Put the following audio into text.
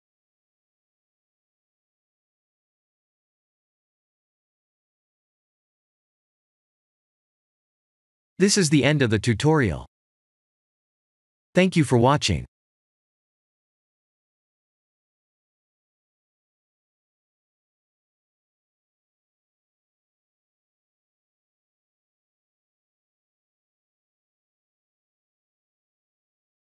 This is the end of the tutorial. Thank you for watching.